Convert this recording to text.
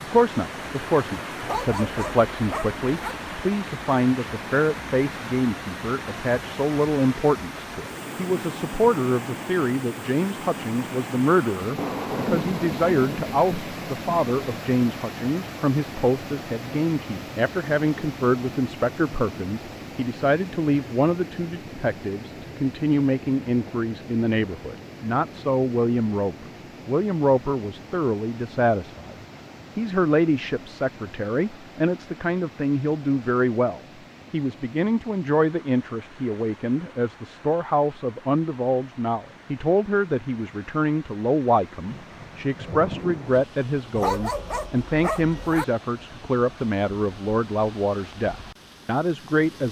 Of course not, said Mr. Flexen quickly, pleased to find that the ferret-faced gamekeeper attached so little importance to it. He was a supporter of the theory that James Hutchings was the murderer because he desired to oust the father of James Hutchings from his post as head gamekeeper. After having conferred with Inspector Perkins, he decided to leave one of the two detectives to continue making inquiries in the neighborhood. Not so William Roper. William Roper was thoroughly dissatisfied. He's her ladyship's secretary, and it's the kind of thing he'll do very well. He was beginning to enjoy the interest he awakened as the storehouse of undivulged knowledge. He told her that he was returning to Low Wycombe. She expressed regret at his going, and thanked him for his efforts to clear up the matter of Lord Loudwater's death. Not as great as